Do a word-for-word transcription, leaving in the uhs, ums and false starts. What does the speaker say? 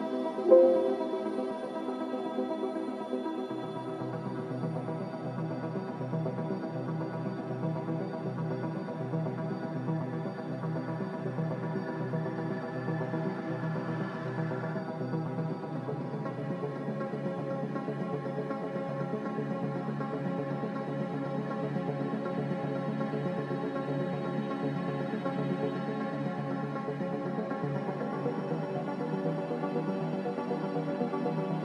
(no speech)